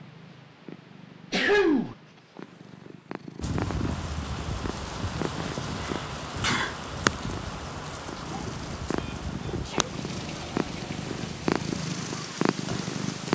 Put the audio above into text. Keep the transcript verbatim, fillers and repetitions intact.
(no speech)